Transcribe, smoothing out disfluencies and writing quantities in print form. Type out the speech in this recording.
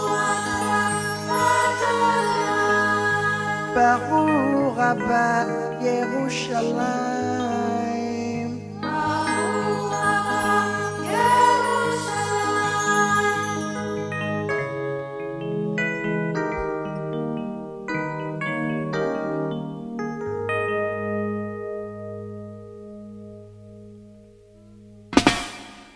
ברוך הבא ירושלים, ברוך הבא ירושלים.